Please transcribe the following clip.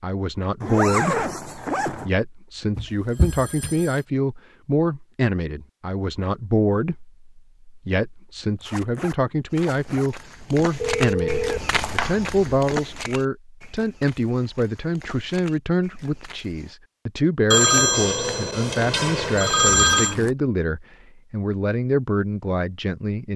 I was not bored. Yet, since you have been talking to me, I feel more animated. I was not bored. Yet, since you have been talking to me, I feel more animated. The 10 full bottles were 10 empty ones by the time Truchen returned with the cheese. The 2 bearers of the corpse had unfastened the straps by which they carried the litter, and were letting their burden glide gently